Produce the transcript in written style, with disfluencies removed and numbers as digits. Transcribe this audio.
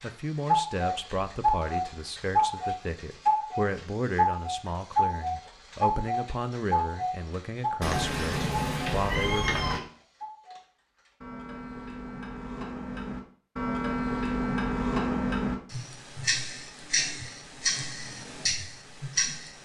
A few more steps brought the party to the skirts of the thicket, where it bordered on a small clearing, opening upon the river and looking across it while they were gone.